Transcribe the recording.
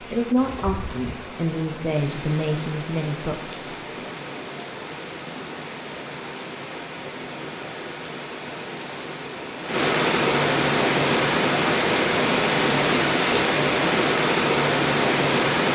It is not often in these days with the making of many books.